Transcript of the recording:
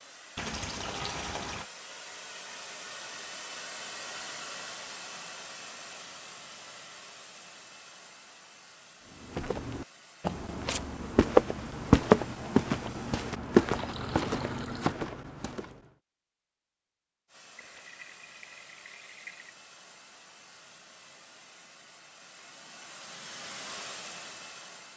(no speech)